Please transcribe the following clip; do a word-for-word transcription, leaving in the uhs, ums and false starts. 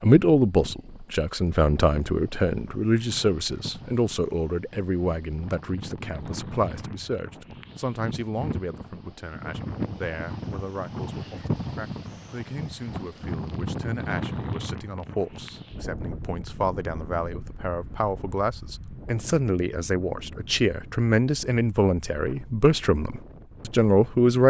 Amid all the bustle, Jackson found time to attend religious services and also ordered every wagon that reached the camp with supplies to be searched. Sometimes he longed to be at the front with Turner Ashby, there where the rifles were often crackling. They came soon to a field in which Turner Ashby was sitting on a horse, examining points farther down the valley with a pair of powerful glasses. And suddenly, as they watched, a cheer, tremendous and involuntary, burst from them. The general, who was riding